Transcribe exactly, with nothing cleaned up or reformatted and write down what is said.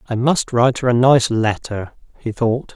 I must write her a nice letter, he thought.